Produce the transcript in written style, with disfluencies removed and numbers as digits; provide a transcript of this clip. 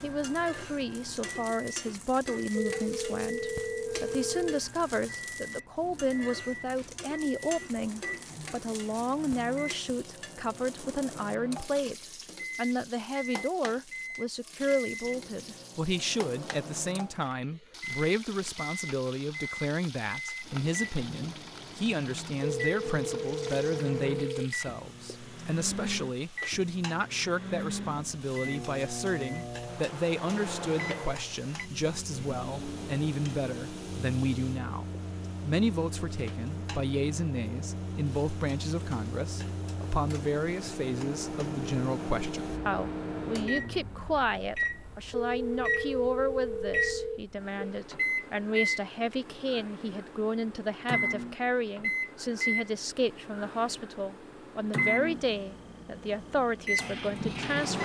He was now free so far as his bodily movements went, but he soon discovered that the coal bin was without any opening, but a long, narrow chute covered with an iron plate, and that the heavy door was securely bolted. But he should, at the same time, brave the responsibility of declaring that, in his opinion, he understands their principles better than they did themselves. And especially, should he not shirk that responsibility by asserting that they understood the question just as well and even better than we do now. Many votes were taken, by yeas and nays, in both branches of Congress, upon the various phases of the general question. Oh, will you keep quiet, or shall I knock you over with this? He demanded, and raised a heavy cane he had grown into the habit of carrying since he had escaped from the hospital, on the very day that the authorities were going to transfer